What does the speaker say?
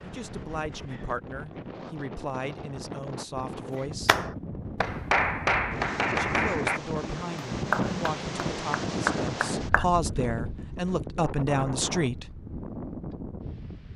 "Just oblige me, partner," he replied in his own soft voice. She closed the door behind him and walking to the top of the steps, paused there, and looked up and down the street.